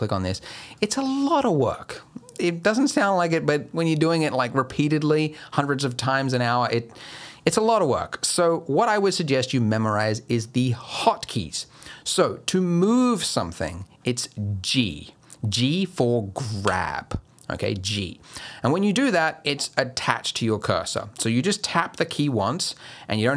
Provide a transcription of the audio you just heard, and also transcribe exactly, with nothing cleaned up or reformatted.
click on this. It's a lot of work. It doesn't sound like it, but when you're doing it like repeatedly, hundreds of times an hour, it it's a lot of work. So what I would suggest you memorize is the hotkeys. So to move something, it's G. G for grab. Okay, G. And when you do that, it's attached to your cursor. So you just tap the key once, and you don't